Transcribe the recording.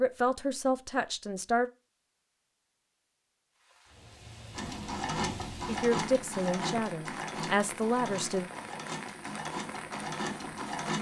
Margaret felt herself touched and started to hear Dixon and Chatter as the latter stood